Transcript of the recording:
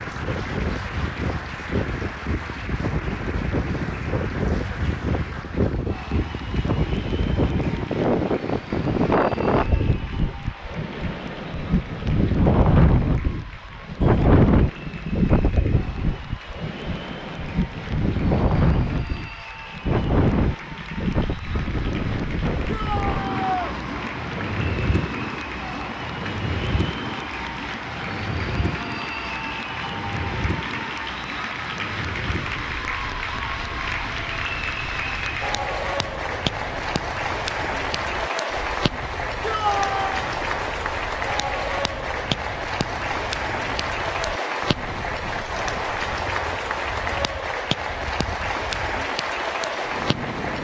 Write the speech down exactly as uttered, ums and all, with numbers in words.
(no speech)